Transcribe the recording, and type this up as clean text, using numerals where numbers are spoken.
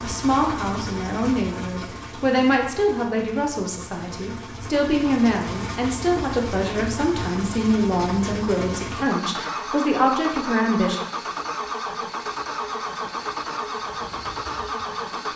A small house in their own neighbourhood, where they might still have Lady Russell's society, still be near Mary, and still have the pleasure of sometimes seeing the lawns and groves at Kellynch, was the object of her ambition.